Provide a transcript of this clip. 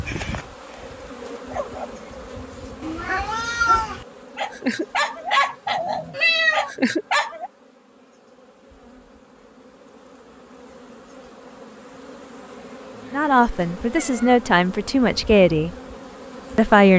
Not often, for this is no time for too much gaiety. Modify your